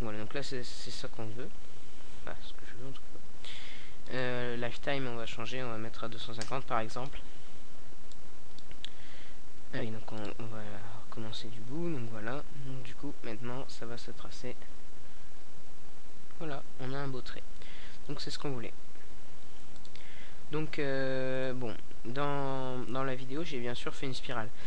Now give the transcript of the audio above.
Voilà, donc là c'est ça qu'on veut. Bah, ce que je veux en tout cas. Lifetime on va changer, on va mettre à 250 par exemple. Ah oui, donc on va recommencer du bout, donc voilà. Donc du coup maintenant ça va se tracer. Voilà, on a un beau trait. Donc c'est ce qu'on voulait. Donc bon, dans la vidéo j'ai bien sûr fait une spirale.